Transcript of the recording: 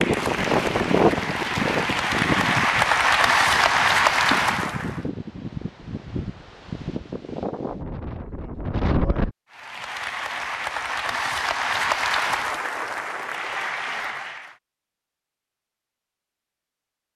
(no speech)